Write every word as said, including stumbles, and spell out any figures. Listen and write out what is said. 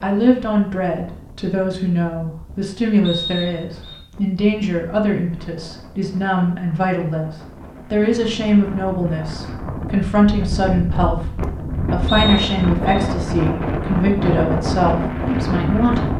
I lived on bread, to those who know, the stimulus there is. In danger, other impetus is numb and vitalless. There is a shame of nobleness, confronting sudden pelf, a finer shame of ecstasy, convicted of itself. Things might want it.